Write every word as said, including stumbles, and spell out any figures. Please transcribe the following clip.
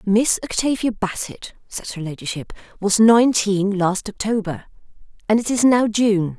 Miss Octavia Bassett, said her ladyship, was nineteen last October, and it is now June.